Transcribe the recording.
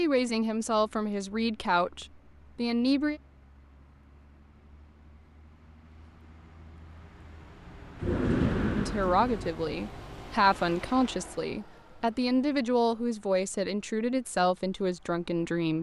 Raising himself from his reed couch, the inebriate interrogatively, half unconsciously, at the individual whose voice had intruded itself into his drunken dream.